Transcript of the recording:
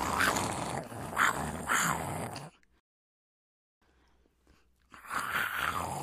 (no speech)